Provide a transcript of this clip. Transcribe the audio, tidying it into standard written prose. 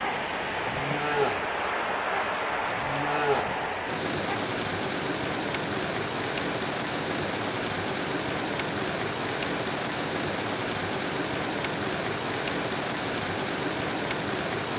(no speech)